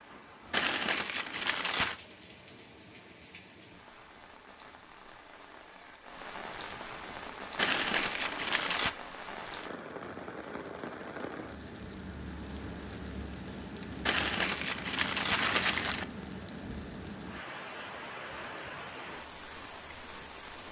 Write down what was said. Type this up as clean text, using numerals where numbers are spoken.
(no speech)